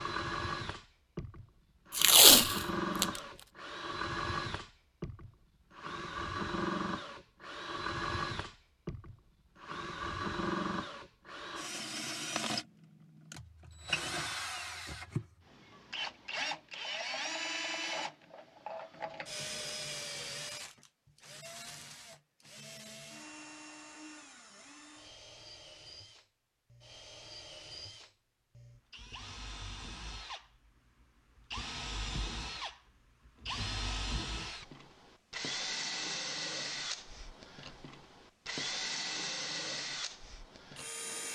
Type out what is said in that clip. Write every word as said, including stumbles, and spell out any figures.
(no speech)